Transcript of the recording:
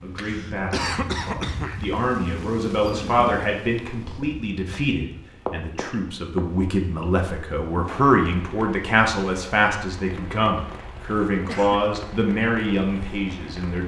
A great battle. The army of Rosabella's father had been completely defeated, and the troops of the wicked Malefica were hurrying toward the castle as fast as they could come. Curving claws, the merry young pages in their